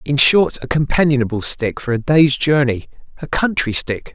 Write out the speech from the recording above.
In short, a companionable stick for a day's journey, a country stick.